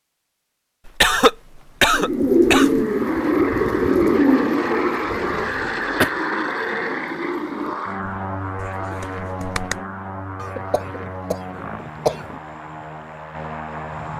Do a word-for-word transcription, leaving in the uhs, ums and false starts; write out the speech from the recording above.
(no speech)